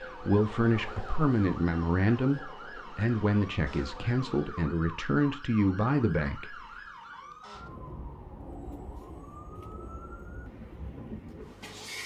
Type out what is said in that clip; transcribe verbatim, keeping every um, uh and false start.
will furnish a permanent memorandum, and when the check is canceled and returned to you by the bank,